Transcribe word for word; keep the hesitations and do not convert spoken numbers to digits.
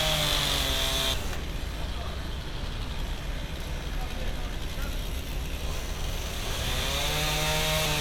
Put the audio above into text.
(no speech)